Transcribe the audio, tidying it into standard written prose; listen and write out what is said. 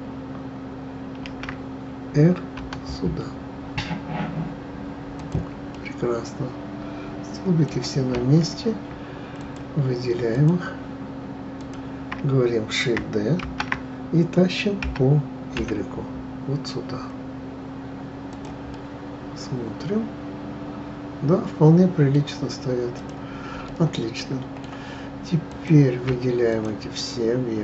R сюда. Прекрасно. Столбики все на месте. Выделяем их. Говорим Shift D и тащим по Y. Вот сюда. Смотрим. Да, вполне прилично стоят. Отлично. Теперь выделяем эти все объекты.